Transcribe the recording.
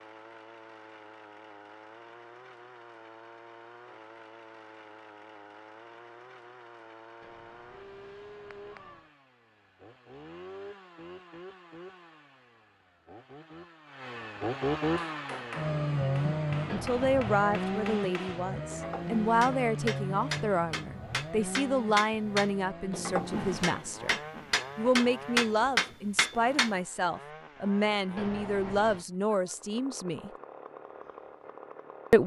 Until they arrived where the lady was, and while they are taking off their armor, they see the lion running up in search of his master. "You will make me love, in spite of myself, a man who neither loves nor esteems me."